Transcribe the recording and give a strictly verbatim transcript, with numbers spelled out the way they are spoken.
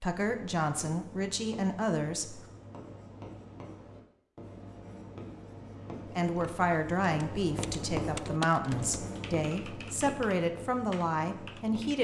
Tucker, Johnson, Ritchie, and others, and were fire-drying beef to take up the mountains. Day, separate it from the lye and heat it